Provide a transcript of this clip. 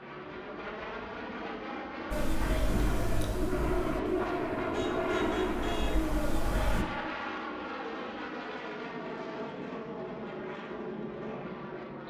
(no speech)